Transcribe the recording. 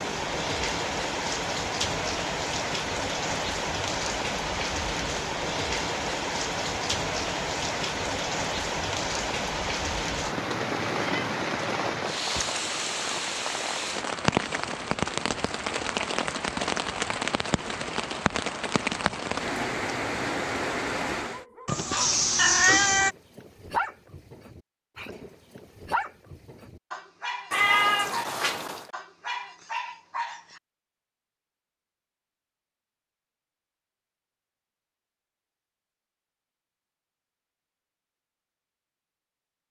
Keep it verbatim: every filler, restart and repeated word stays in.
(no speech)